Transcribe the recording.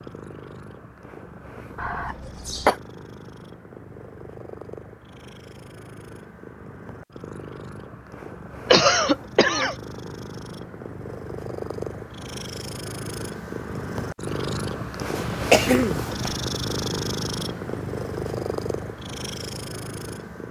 (no speech)